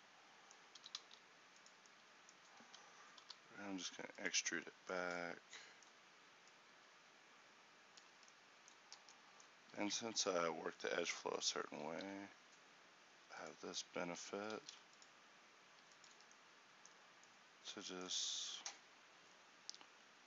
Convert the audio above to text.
I'm just going to extrude it back. And since I work the edge flow a certain way, I have this benefit to just